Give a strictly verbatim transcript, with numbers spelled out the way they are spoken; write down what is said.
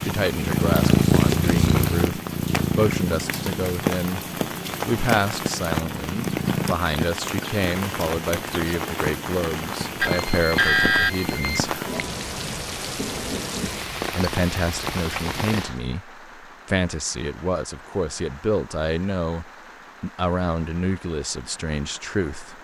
She tightened her glasses on green the roof, motioned us to go within. We passed silently. Behind us she came, followed by three of the great globes, by a pair of her tetrahedrons. And a fantastic notion came to me. Fantasy it was, of course, yet built, I know, around a nucleus of strange truth.